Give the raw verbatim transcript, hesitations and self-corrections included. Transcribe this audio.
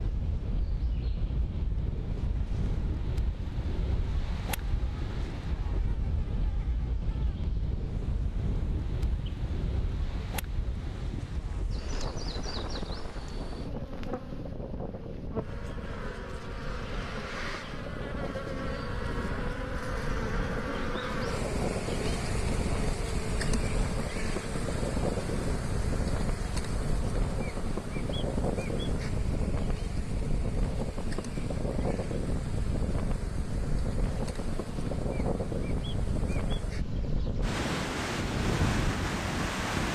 (no speech)